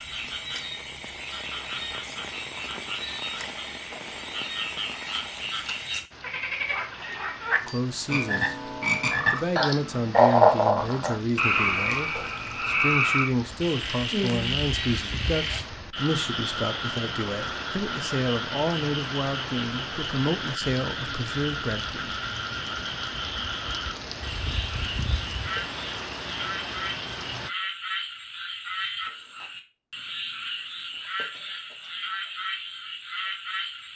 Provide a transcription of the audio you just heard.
Close seasons. The bag limits on breeding game birds are reasonably low. Spring shooting still is possible on 9 species of ducks, and this should be stopped without delay. Prohibit the sale of all native wild game to promote the sale of preserved bred game.